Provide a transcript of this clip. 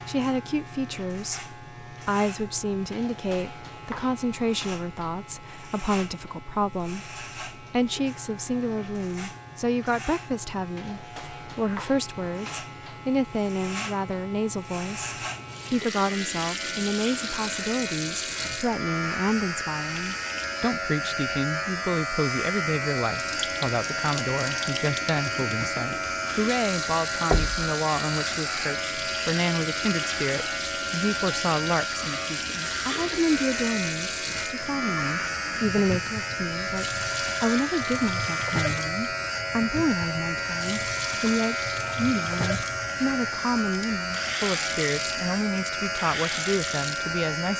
She had acute features, eyes which seemed to indicate the concentration of her thoughts upon a difficult problem, and cheeks of singular bloom. "So you got breakfast, have you?" were her first words, in a thin and rather nasal voice. He forgot himself in the maze of possibilities, threatening and inspiring. "Don't preach, Deacon. You bully Posy every day of your life," called out the Commodore, who just then hove in sight. "Hooray!" bawled Tommy from the wall on which he was perched, for Nan was a kindred spirit, and he foresaw larks in the future. "I like men to adore me, to flatter me, even to make love to me, but I would never give myself to anyone. I'm born out of my time, and yet, you know, I'm not a common woman." "Full of spirits, and only needs to be taught what to do with them to be as nice